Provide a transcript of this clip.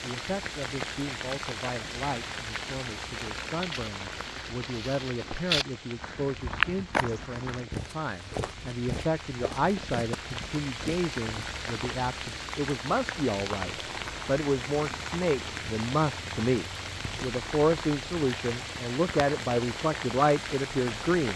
The effect of this beam of ultraviolet light in the form of severe sunburn would be readily apparent if you expose your skin to it for any length of time, and the effect in your eyesight of continued gazing would be absent. It was musky, all right, but it was more snake than musk to me. With a fluorescent solution, and look at it by reflected light, it appears green.